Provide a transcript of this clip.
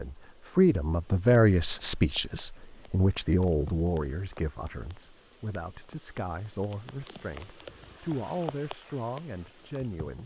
freedom of the various speeches in which the old warriors give utterance, without disguise or restraint, to all their strong and genuine